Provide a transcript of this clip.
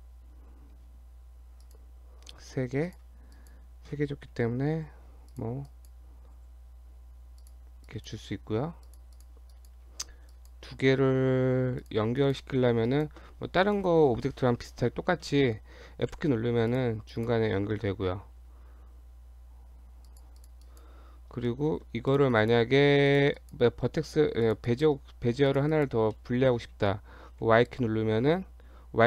3개 줬기 때문에 뭐 이렇게 줄 수 있고요. 2개를 연결시키려면은 뭐 다른 거 오브젝트랑 비슷하게 똑같이 F키 누르면은 중간에 연결되고요. 그리고 이거를 만약에 버텍스 베지어를 하나를 더 분리하고 싶다, Y키 누르면은